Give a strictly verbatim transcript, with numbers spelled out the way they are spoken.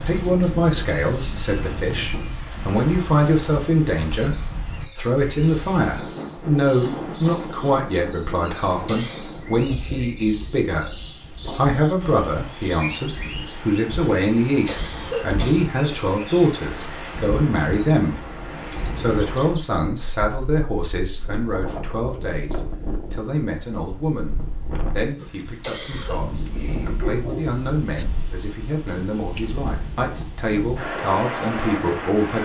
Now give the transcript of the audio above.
"Pick one of my scales," said the fish, "and when you find yourself in danger, throw it in the fire." "No, not quite yet," replied Halfman, "when he is bigger." "I have a brother," he answered, "who lives away in the east, and he has twelve daughters. Go and marry them." So the twelve sons saddled their horses and rode for twelve days, till they met an old woman. Then he picked up some cards and played with the unknown men as if he had known them all his life. Lights, table, cards and people all had